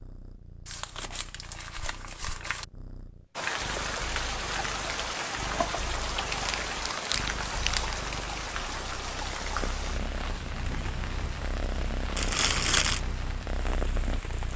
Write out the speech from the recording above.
(no speech)